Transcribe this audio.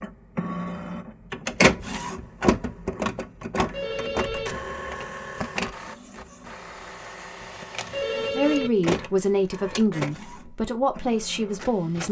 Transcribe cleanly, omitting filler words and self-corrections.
Mary Read was a native of England, but at what place she was born is